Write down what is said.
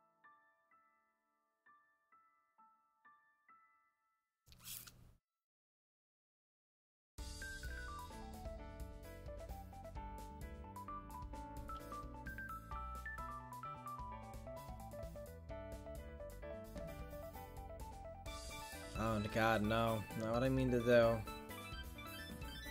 Oh God, no. Not what I mean to do.